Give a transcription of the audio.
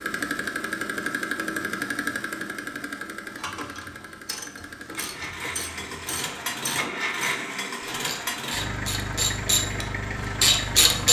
(no speech)